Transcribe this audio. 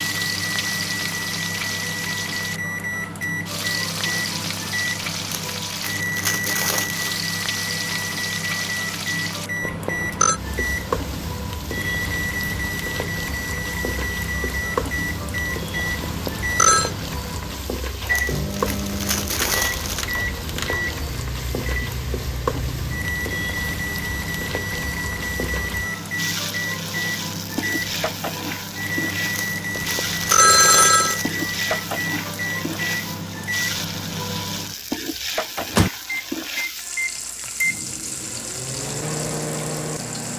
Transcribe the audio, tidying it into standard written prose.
(no speech)